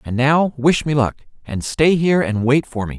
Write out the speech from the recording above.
And now, wish me luck, and stay here and wait for me.